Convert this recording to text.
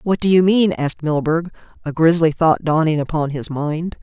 "What do you mean?" asked Milburgh, a grisly thought dawning upon his mind.